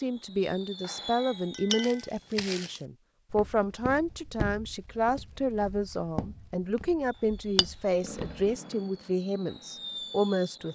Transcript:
seemed to be under the spell of an imminent apprehension, for from time to time she clasped her lover's arm, and looking up into his face, addressed him with vehemence, almost with